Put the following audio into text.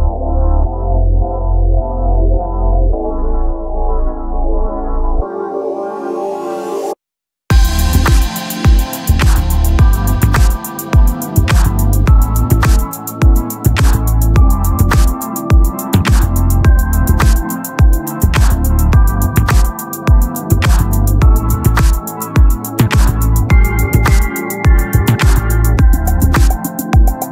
(no speech)